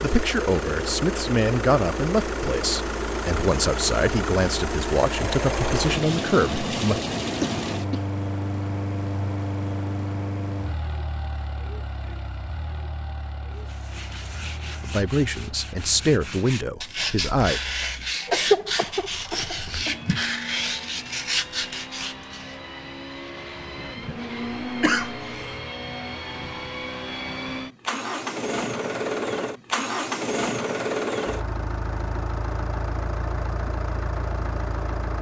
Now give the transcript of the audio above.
The picture over, Smith's man got up and left the place, and once outside he glanced at his watch and took up a position on the curb. Vibrations and stare at the window. His eye.